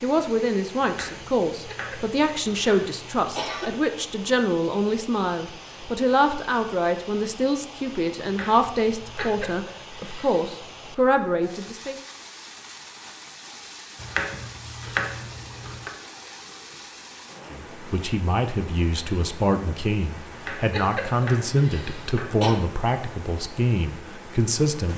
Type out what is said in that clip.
He was within his rights, of course, but the action showed distrust, at which the General only smiled; but he laughed outright when the still stupid and half dazed porter, of course, corroborated the statement. Which he might have used to a Spartan king, had not condescended to form a practicable scheme consistent